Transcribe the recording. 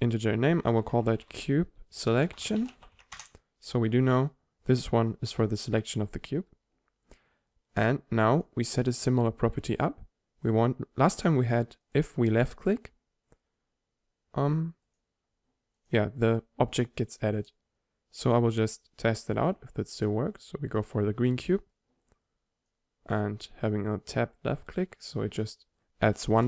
integer name. I will call that cube selection. So we do know this one is for the selection of the cube. And now we set a similar property up. We want, last time we had if we left click, the object gets added. So I will just test it out if that still works. So we go for the green cube and having a tab left click. So it just adds one